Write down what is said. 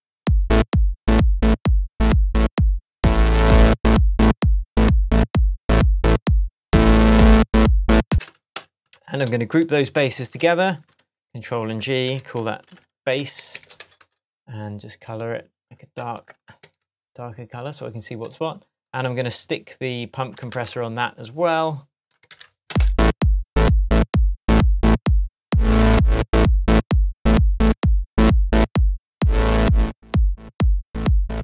And I'm going to group those bases together, Control and G, call that base, and just color it like a darker color so I can see what's what. And I'm going to stick the pump compressor on that as well.